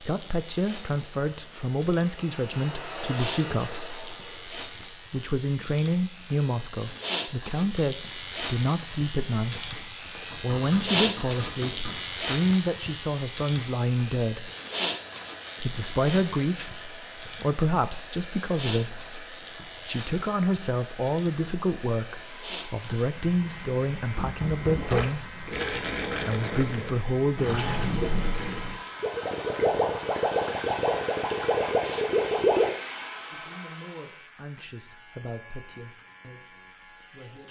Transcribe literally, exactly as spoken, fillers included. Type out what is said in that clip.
Podpetya transferred from Obolensky's regiment to Besukov's, which was in training near Moscow. The Countess did not sleep at night, or when she did fall asleep, dreamed that she saw her sons lying dead. But despite her grief, or perhaps just because of it, she took on herself all the difficult work of directing the storing and packing of their things, and was busy for whole days. Became more anxious about Petya as